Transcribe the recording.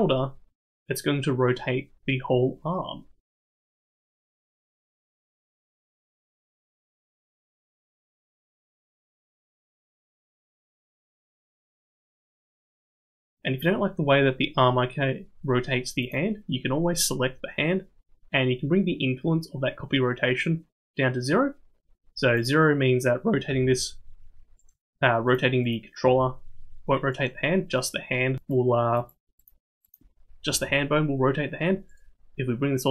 shoulder, it's going to rotate the whole arm. And if you don't like the way that the arm IK rotates the hand, you can always select the hand, and you can bring the influence of that copy rotation down to 0. So 0 means that rotating the controller won't rotate the hand, just the hand bone will rotate the hand. If we bring this all